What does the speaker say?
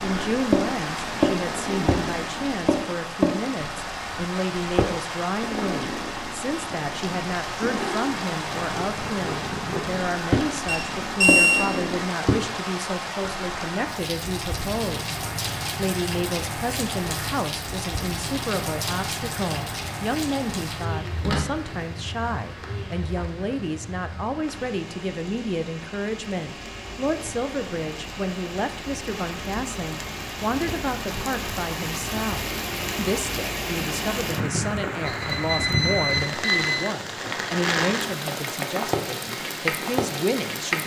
and June laughed. She had seen him by chance for a few minutes in Lady Mabel's drawing room. Since that she had not heard from him or of him. But there are many such with whom their father would not wish to be so closely connected as you propose. Lady Mabel's presence in the house was an insuperable obstacle. Young men, he thought, were sometimes shy, and young ladies not always ready to give immediate encouragement. Lord Silverbridge, when he left Mr. Boncassen, wandered about the park by himself. This day he had discovered that his son and heir had lost more than he had won, and an arrangement had been suggested to him that his winnings should